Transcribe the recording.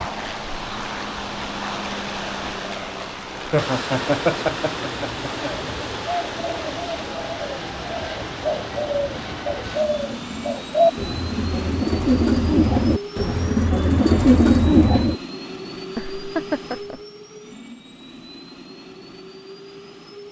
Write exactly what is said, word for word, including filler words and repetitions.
(no speech)